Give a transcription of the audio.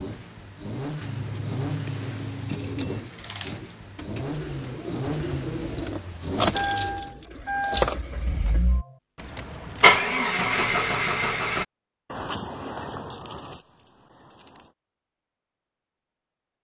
(no speech)